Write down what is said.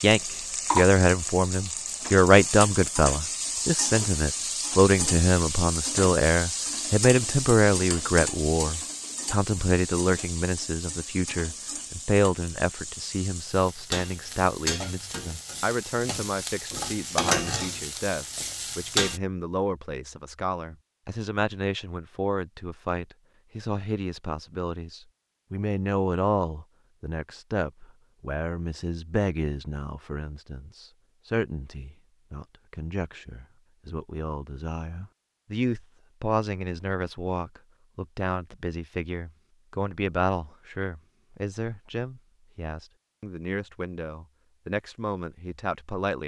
Yank, the other had informed him. You're a right dumb good fella. This sentiment, floating to him upon the still air, had made him temporarily regret war, contemplated the lurking menaces of the future, and failed in an effort to see himself standing stoutly in the midst of them. I returned to my fixed seat behind the teacher's desk, which gave him the lower place of a scholar. As his imagination went forward to a fight, he saw hideous possibilities. We may know at all the next step, where Mrs. Begg is now, for instance. Certainty, not conjecture, is what we all desire. The youth, pausing in his nervous walk, looked down at the busy figure. Going to be a battle, sure. Is there, Jim? He asked. The nearest window. The next moment he tapped politely